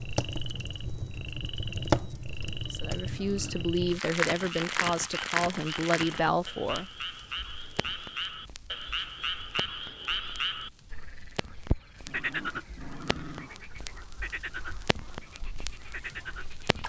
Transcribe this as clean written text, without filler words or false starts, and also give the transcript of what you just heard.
said I refused to believe there had ever been cause to call him Bloody Balfour.